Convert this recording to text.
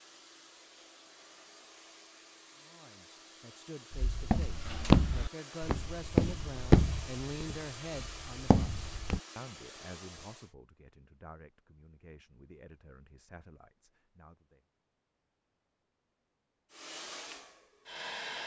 Arms that stood face to face, let their guns rest on the ground, and leaned their heads on the bus. Found it as impossible to get into direct communication with the editor and his satellites now that they